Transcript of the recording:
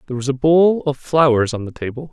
There was a bowl of flowers on the table.